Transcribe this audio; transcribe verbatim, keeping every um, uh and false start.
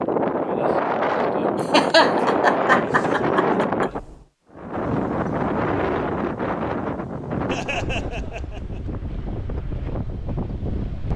(no speech)